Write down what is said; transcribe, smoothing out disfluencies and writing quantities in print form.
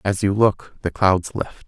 As you look, the clouds lift.